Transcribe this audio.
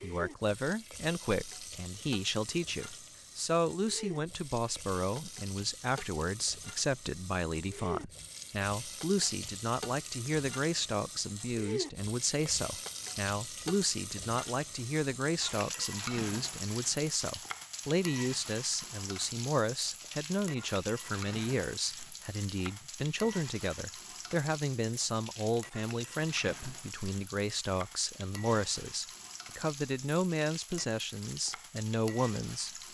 You are clever and quick, and he shall teach you." So Lucy went to Bobsborough and was afterwards accepted by Lady Fawn. Now, Lucy did not like to hear the Greystocks abused and would say so. Lady Eustace and Lucy Morris had known each other for many years, had indeed been children together, there having been some old family friendship between the Greystocks and the Morrises. They coveted no man's possessions and no woman's,